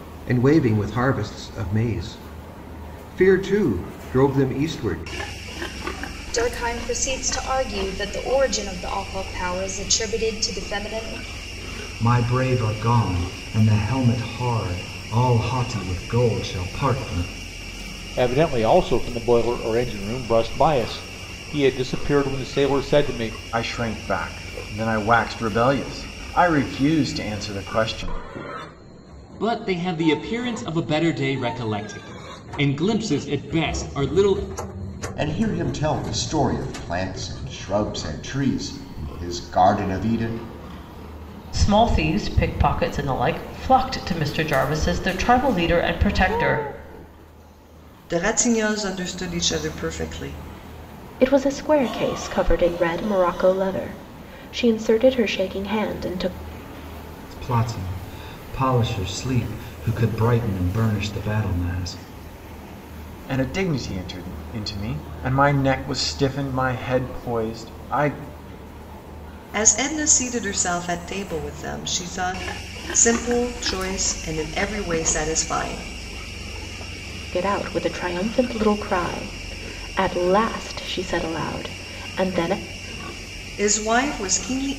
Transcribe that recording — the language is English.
and waving with harvests of maize. Fear, too, drove them eastward. Durkheim proceeds to argue that the origin of the occult power is attributed to the feminine. My brave are gone, and the helmet hard, all haughty with gold, shall part me. Evidently also from the boiler or engine room brushed by us. He had disappeared when the sailor said to me, I shrank back, and then I waxed rebellious. I refused to answer the question. But they have the appearance of a better day recollected, and glimpses at best are little... And hear him tell the story of plants and shrubs and trees in his Garden of Eden. Small thieves, pickpockets, and the like flocked to Mr. Jarvis as their tribal leader and protector. The Ratignolles understood each other perfectly. It was a square case covered in red Morocco leather. She inserted her shaking hand and took... Platinum, polisher's sleep, who could brighten and burnish the battle mask. And a dignity entered into me, and my neck was stiffened, my head poised. As Edna seated herself at table with them, she thought, simple, choice, and in every way satisfying. Get out with a triumphant little cry. At last, she said aloud, and then... His wife was keenly